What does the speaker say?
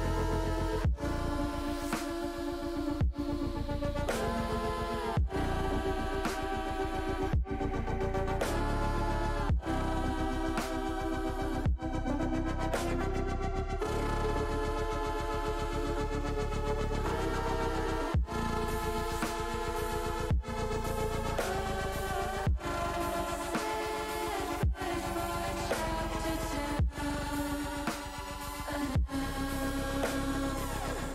(no speech)